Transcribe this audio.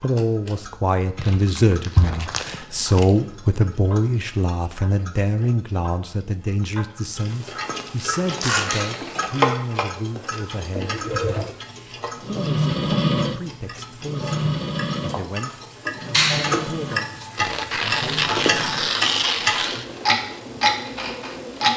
But all was quiet and deserted now. So, with a boyish laugh and a daring glance at the dangerous descent, he said to the dog leaning on the roof overhead, "Here is a fine pretext for escape." As they went, Harry tore down the stairs and